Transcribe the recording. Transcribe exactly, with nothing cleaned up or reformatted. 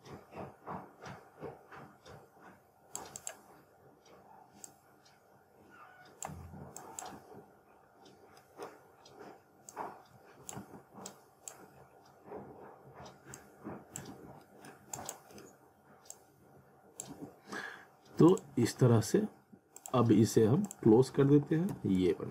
तो इस तरह से अब इसे हम क्लोज कर देते हैं। ये बन